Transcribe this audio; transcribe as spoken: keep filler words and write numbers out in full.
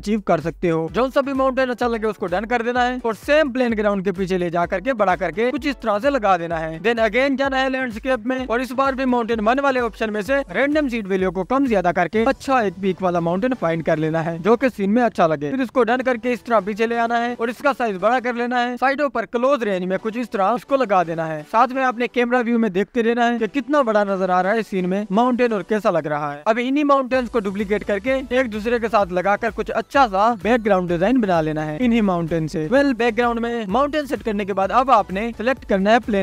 Achieve कर सकते हो। जो सभी माउंटेन अच्छा लगे उसको डन कर देना है और सेम प्लेन ग्राउंड के पीछे ले जा करके बड़ा करके कुछ इस तरह से लगा देना है। देन अगेन जाना है लैंडस्केप में और इस बार भी माउंटेन वन वाले ऑप्शन में से रैंडम सीड वैल्यू को कम ज्यादा करके अच्छा एक पीक वाला माउंटेन फाइंड कर लेना है जो कि सीन में अच्छा लगे। फिर इसको डन करके इस तरह पीछे ले आना है और इसका साइज बड़ा कर लेना है। साइडों पर क्लोज रेंज में कुछ इस तरह इसको लगा देना है। साथ में आपने कैमरा व्यू में देखते रहना है कि कितना बड़ा नजर आ रहा है सीन में माउंटेन और कैसा लग रहा है। अब इन्हीं माउंटेन्स को डुप्लीकेट करके एक दूसरे के साथ लगाकर कुछ अच्छा सा बैकग्राउंड डिजाइन बना लेना है इन्हीं माउंटेन से। वेल बैकग्राउंड में माउंटेन सेट करने के बाद अब आपने सिलेक्ट करना है प्लेन